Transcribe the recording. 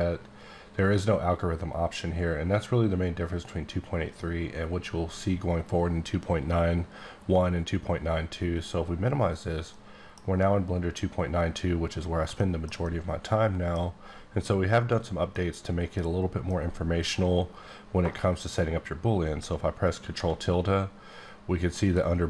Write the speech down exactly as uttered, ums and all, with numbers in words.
there is no algorithm option here, and that's really the main difference between two point eight three and what you'll see going forward in two point nine one and two point nine two. So if we minimize this, we're now in Blender two point nine two, which is where I spend the majority of my time now. And so we have done some updates to make it a little bit more informational when it comes to setting up your boolean. So if I press Control tilde, we can see that under